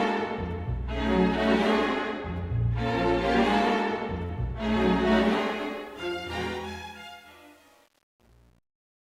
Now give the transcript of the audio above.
(no speech)